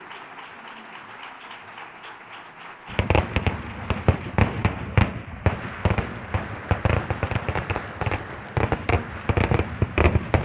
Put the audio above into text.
(no speech)